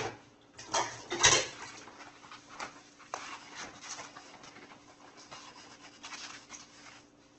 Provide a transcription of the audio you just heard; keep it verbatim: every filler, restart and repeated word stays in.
(no speech)